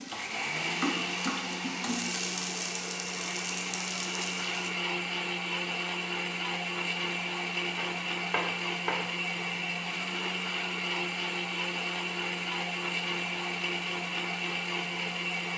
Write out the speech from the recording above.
(no speech)